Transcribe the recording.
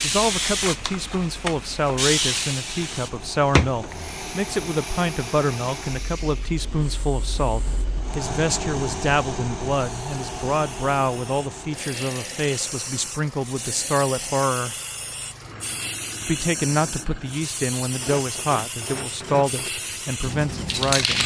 Dissolve a couple of teaspoons full of saleratus in a teacup of sour milk. Mix it with a pint of buttermilk and a couple of teaspoons full of salt. His vesture was dabbled in blood, and his broad brow with all the features of a face was besprinkled with the scarlet horror. Be taken not to put the yeast in when the dough is hot, as it will scald it, and prevents its rising.